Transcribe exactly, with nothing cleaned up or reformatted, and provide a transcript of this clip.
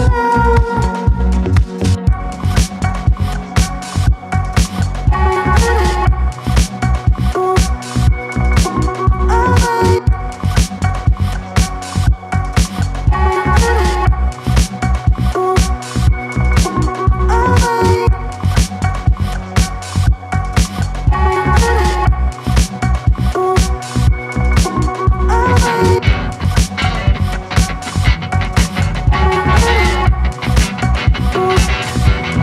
(no speech)